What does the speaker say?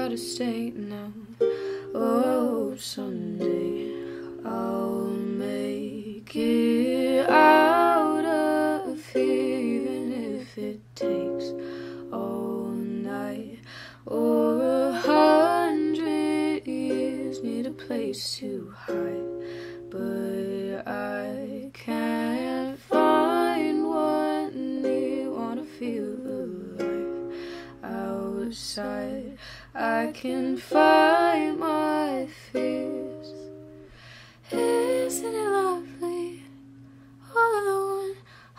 gotta stay now. Oh, someday I'll make it out of here, even if it takes all night or 100 years. Need a place to hide, but I can't find one near. Wanna feel alive outside. I can fight my fears. Isn't it lovely? All alone,